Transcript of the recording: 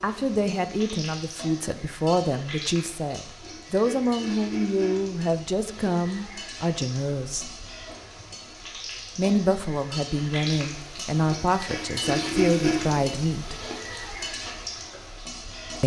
After they had eaten of the food set before them, the chief said, "Those among whom you have just come are generous. Many buffalo have been run in, and our parfleches are filled with dried meat.